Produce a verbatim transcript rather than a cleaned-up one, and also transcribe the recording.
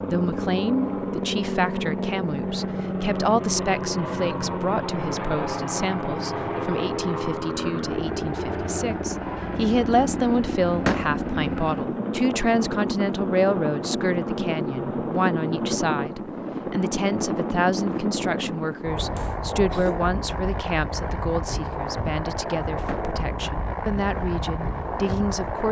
though McLean, the chief factor at Kamloops, kept all the specs and flakes brought to his post as samples from eighteen fifty-two to eighteen fifty-six, he had less than would fill a half-pint bottle. Two transcontinental railroads skirted the canyon, one on each side, and the tents of a thousand construction workers stood where once were the camps of the gold seekers banded together for protection. In that region, diggings of